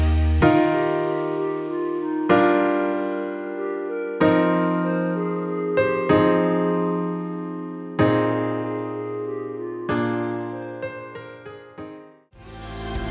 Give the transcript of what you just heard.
(no speech)